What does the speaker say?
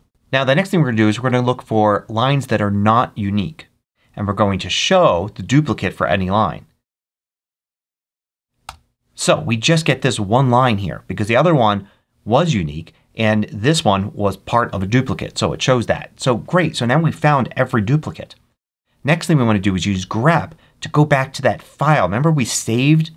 Now the next thing we're going to do is we're going to look for lines that are not unique. And we're going to show the duplicate for any line. So we just get this one line here because the other one was unique and this one was part of a duplicate. So it shows that. So great. So now we've found every duplicate. Next thing we want to do is use grep to go back to that file. Remember we saved